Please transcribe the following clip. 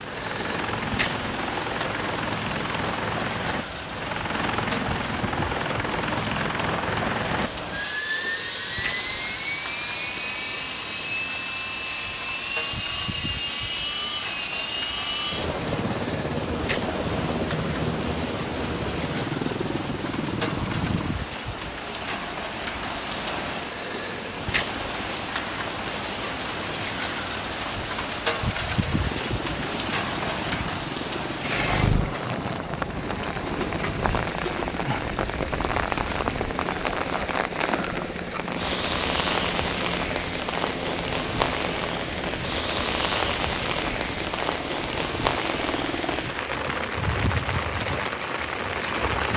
(no speech)